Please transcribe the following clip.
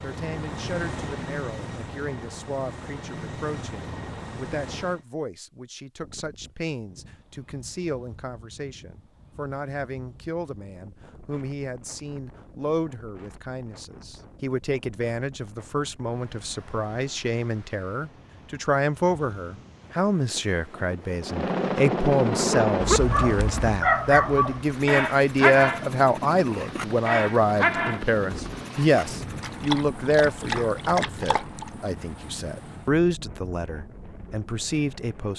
D'Artagnan shuddered to the marrow at hearing the suave creature reproach him with that sharp voice which she took such pains to conceal in conversation, for not having killed a man whom he had seen load her with kindnesses. He would take advantage of the first moment of surprise, shame, and terror to triumph over her. "How, monsieur," cried Bazin, "a poem sell so dear as that? That would give me an idea of how I looked when I arrived in Paris." "Yes, you look there for your outfit, I think you said." Perused the letter and perceived a postscript.